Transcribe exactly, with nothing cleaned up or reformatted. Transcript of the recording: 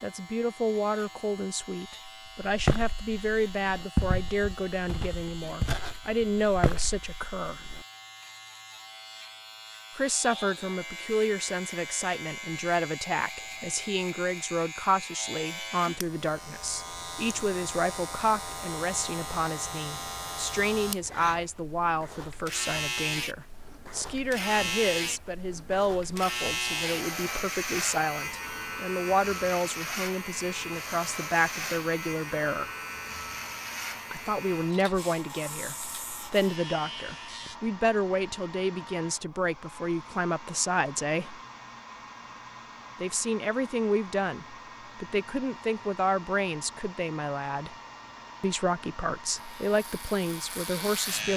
That's beautiful water, cold and sweet. But I should have to be very bad before I dared go down to get any more. I didn't know I was such a cur. Chris suffered from a peculiar sense of excitement and dread of attack as he and Griggs rode cautiously on through the darkness, each with his rifle cocked and resting upon his knee, straining his eyes the while for the first sign of danger. Skeeter had his, but his bell was muffled so that it would be perfectly silent, and the water barrels were hung in position across the back of their regular bearer. I thought we were never going to get here. Then to the doctor. We'd better wait till day begins to break before you climb up the sides, eh? They've seen everything we've done, but they couldn't think with our brains, could they, my lad? These rocky parts. They like the plains, where their horses feel